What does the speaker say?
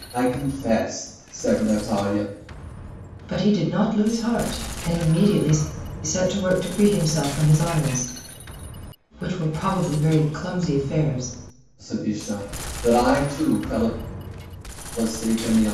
I confess, Sir Natalia. But he did not lose heart, and immediately set to work to free himself from his irons, which were probably very clumsy affairs. Sabisha, that I too felt was safe in the